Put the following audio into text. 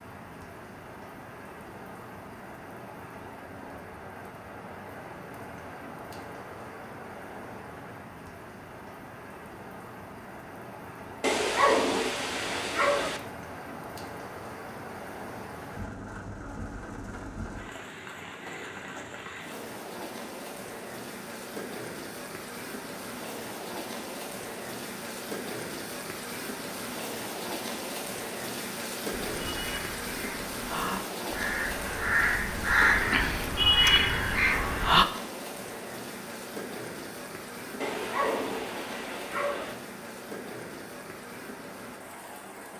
(no speech)